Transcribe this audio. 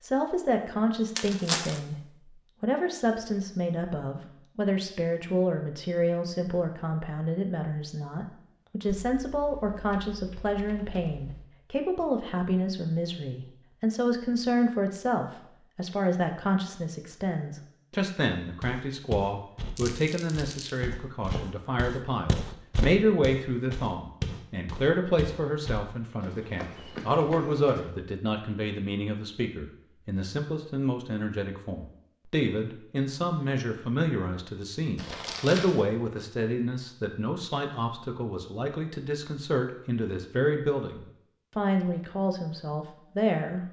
Self is that conscious thinking thing. Whatever substance made up of, whether spiritual or material, simple or compounded, it matters not, which is sensible or conscious of pleasure and pain, capable of happiness or misery, and so is concerned for itself, as far as that consciousness extends. Just then, the crafty squaw, who had taken the necessary precaution to fire the piles, made her way through the throng, and cleared a place for herself in front of the camp. Not a word was uttered that did not convey the meaning of the speaker, in the simplest and most energetic form. David, in some measure familiarized to the scene, led the way with a steadiness that no slight obstacle was likely to disconcert into this very building. Finds when he calls himself there,